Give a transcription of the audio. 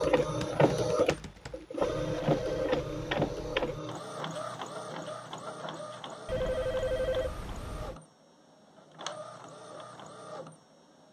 (no speech)